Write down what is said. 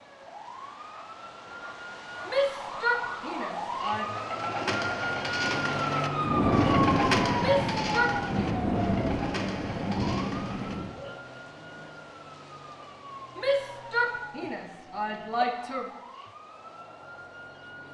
I'd like to